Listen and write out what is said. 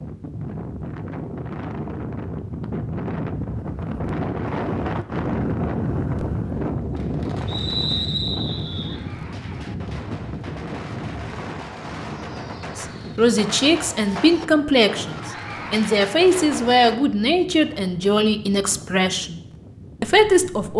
Rosy cheeks and pink complexions, and their faces were good-natured and jolly in expression. A fattest of